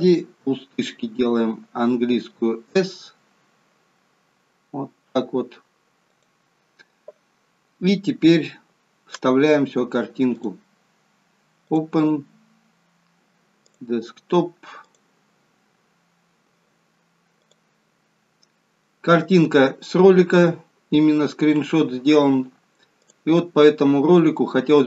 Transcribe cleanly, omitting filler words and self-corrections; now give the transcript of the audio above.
И пустышки делаем английскую S. Вот так вот. И теперь вставляем все картинку. Open. Desktop. Картинка с ролика. Именно скриншот сделан. И вот по этому ролику хотелось